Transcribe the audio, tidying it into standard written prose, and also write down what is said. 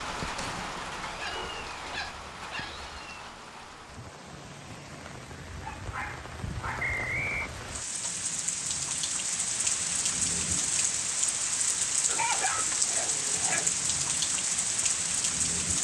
(no speech)